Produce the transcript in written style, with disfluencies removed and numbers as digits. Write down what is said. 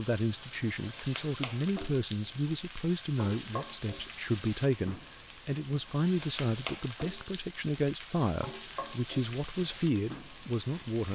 That institution consulted many persons who were supposed to know what steps should be taken, and it was finally decided that the best protection against fire, which is what was feared, was not water